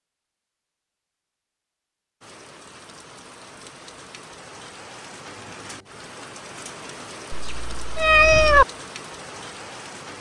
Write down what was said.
(no speech)